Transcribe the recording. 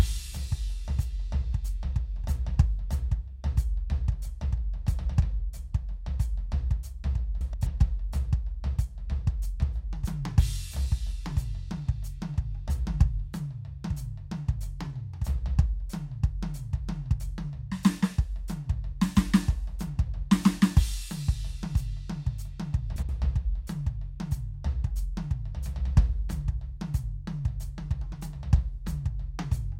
(no speech)